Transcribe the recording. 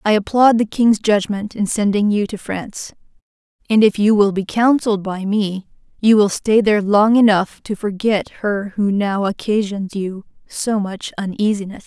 I applaud the king's judgment in sending you to France. And if you will be counseled by me, you will stay there long enough to forget her who now occasions you so much uneasiness.